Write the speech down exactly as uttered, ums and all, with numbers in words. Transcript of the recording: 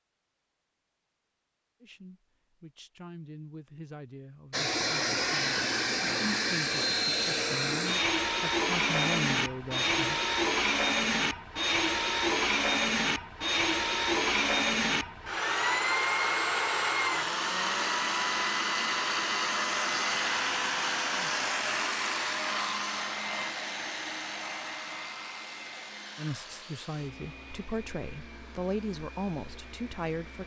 Conversation, which chimed in with his idea of this type of thing. It didn't say that it's just a man, but quite a long ago that I had in a society. To portray, the ladies were almost too tired for